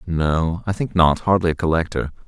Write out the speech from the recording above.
No, I think not. Hardly a collector.